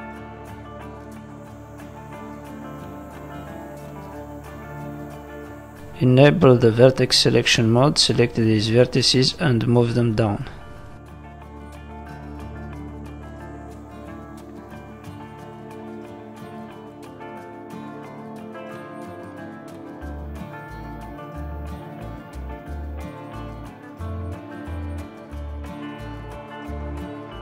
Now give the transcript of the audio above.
Enable the vertex selection mode, select these vertices and move them down.